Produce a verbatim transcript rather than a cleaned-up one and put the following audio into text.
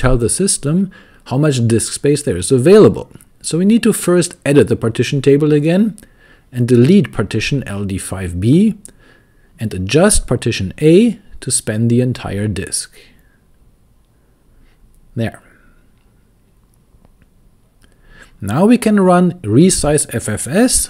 tell the system how much disk space there is available. So we need to first edit the partition table again and delete partition L D five B and adjust partition A to span the entire disk. There. Now we can run resize F F S